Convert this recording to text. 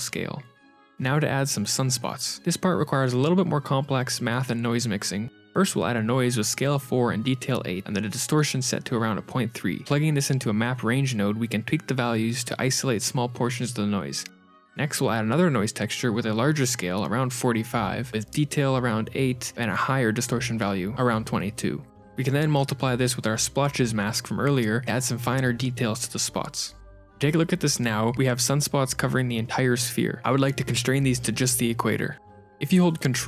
scale. Now to add some sunspots. This part requires a little bit more complex math and noise mixing. First we'll add a noise with scale 4 and detail 8 and then a distortion set to around a 0.3. Plugging this into a map range node, we can tweak the values to isolate small portions of the noise. Next we'll add another noise texture with a larger scale around 45 with detail around 8 and a higher distortion value around 22. We can then multiply this with our splotches mask from earlier to add some finer details to the spots. Take a look at this now. We have sunspots covering the entire sphere. I would like to constrain these to just the equator. If you hold Ctrl